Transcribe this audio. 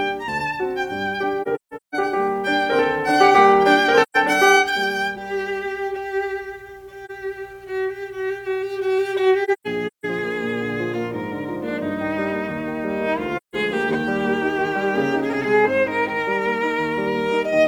(no speech)